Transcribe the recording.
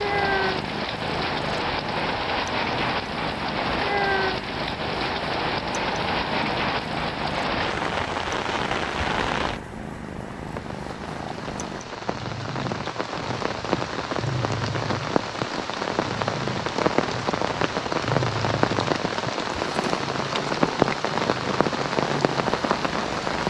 (no speech)